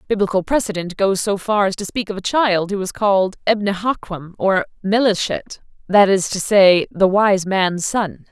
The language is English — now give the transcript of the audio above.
Biblical precedent goes so far as to speak of a child who was called Ibn Hakwam, or Melishit, that is to say, the wise man's son.